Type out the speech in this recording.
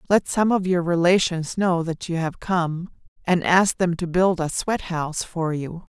Let some of your relations know that you have come, and ask them to build a sweat house for you.